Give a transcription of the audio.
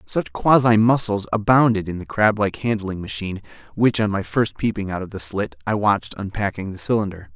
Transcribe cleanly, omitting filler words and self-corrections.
Such quasi-muscles abounded in the crab-like handling machine, which, on my first peeping out of the slit, I watched unpacking the cylinder.